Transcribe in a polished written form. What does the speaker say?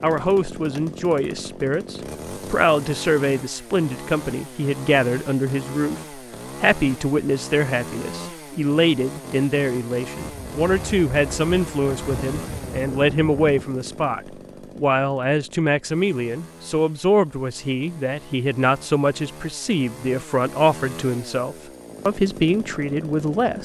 Our host was in joyous spirits, proud to survey the splendid company he had gathered under his roof, happy to witness their happiness, elated in their elation. One or two had some influence with him, and led him away from the spot, while as to Maximilian, so absorbed was he that he had not so much as perceived the affront offered to himself, of his being treated with less